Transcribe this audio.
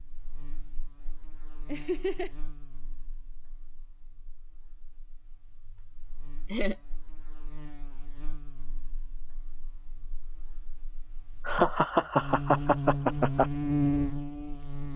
(no speech)